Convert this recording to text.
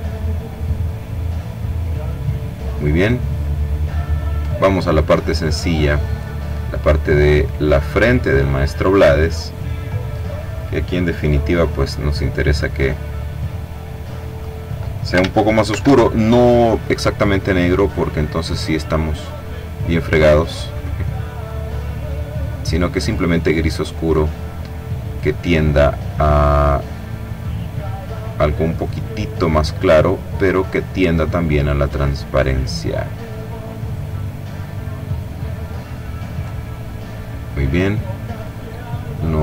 Muy bien. Vamos a la parte sencilla, la parte de la frente del maestro Blades, que aquí en definitiva pues nos interesa que sea un poco más oscuro, no exactamente negro, porque entonces sí estamos bien fregados, sino que simplemente gris oscuro que tienda a algo un poquitito más claro, pero que tienda también a la transparencia. Muy bien,